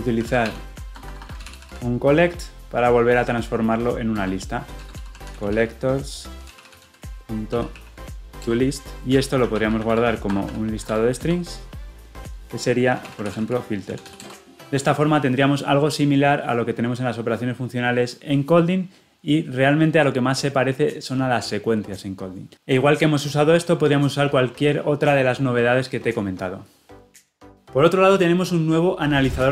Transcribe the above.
Utilizar un collect para volver a transformarlo en una lista. Collectors.toList, y esto lo podríamos guardar como un listado de strings, que sería, por ejemplo, filter. De esta forma tendríamos algo similar a lo que tenemos en las operaciones funcionales en Kotlin, y realmente a lo que más se parece son a las secuencias en Kotlin. E igual que hemos usado esto, podríamos usar cualquier otra de las novedades que te he comentado. Por otro lado, tenemos un nuevo analizador